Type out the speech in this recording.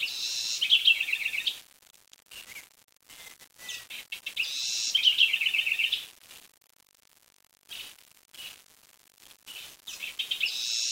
(no speech)